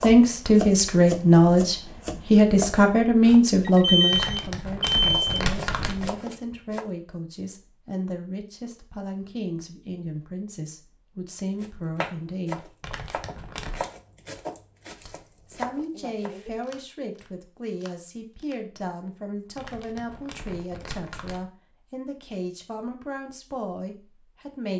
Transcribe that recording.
Thanks to his great knowledge, he had discovered a means of locomotion compared against the most magnificent railway coaches and the richest palanquins of Indian princes, would seem poor indeed. Sammy Jay fairly shrieked with glee as he peered down from the top of an apple tree at Chatterer in the cage Farmer Brown's boy had made